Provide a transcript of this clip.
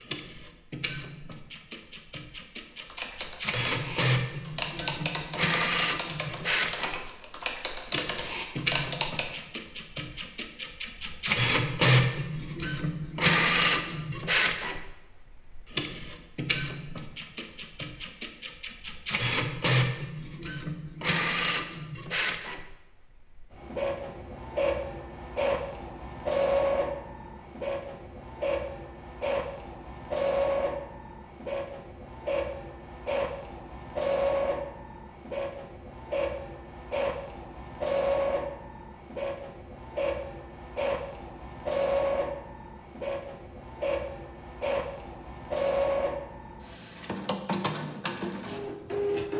(no speech)